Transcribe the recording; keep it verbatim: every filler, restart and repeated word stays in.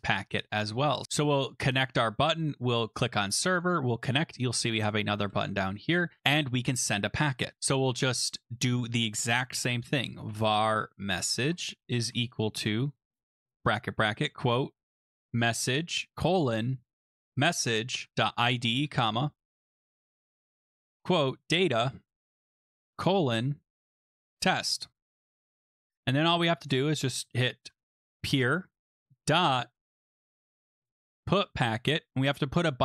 packet as well. So we'll connect our button, we'll click on server, we'll connect, you'll see we have another button down here, and we can send a packet. So we'll just do the exact same thing. Var message is equal to bracket, bracket, quote, message, colon, message dot I D, comma, quote, data, colon, test. And then all we have to do is just hit peer dot put packet, and we have to put a